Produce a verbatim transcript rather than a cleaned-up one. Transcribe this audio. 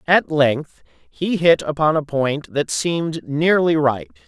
At length, he hit upon a point that seemed nearly right.